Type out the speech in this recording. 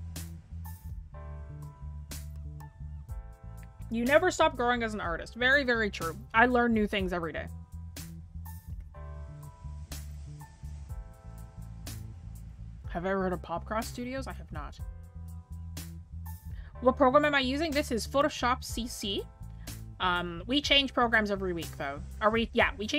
You never stop growing as an artist. Very, very true. I learn new things every day. Have I ever heard of Popcross Studios? I have not. What program am I using? This is Photoshop CC. We change programs every week, though. We change